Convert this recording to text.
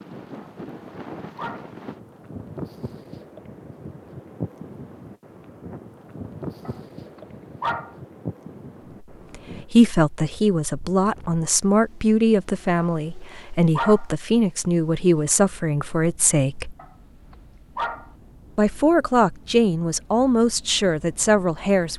He felt that he was a blot on the smart beauty of the family, and he hoped the phoenix knew what he was suffering for its sake. By 4 o'clock, Jane was almost sure that several hares